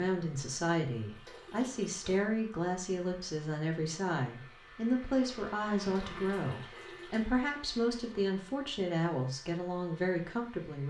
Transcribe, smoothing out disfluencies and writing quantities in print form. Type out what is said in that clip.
Around in society, I see starry, glassy ellipses on every side, in the place where eyes ought to grow, and perhaps most of the unfortunate owls get along very comfortably